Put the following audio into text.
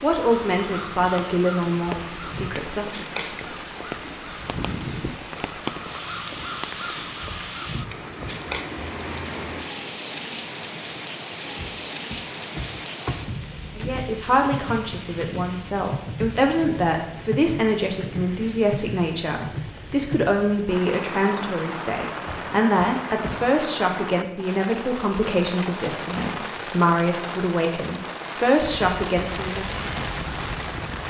What augmented Father Gillenormand's secret sauce? Yet is hardly conscious of it oneself. It was evident that, for this energetic and enthusiastic nature, this could only be a transitory state, and that, at the first shock against the inevitable complications of destiny, Marius would awaken. First shock against the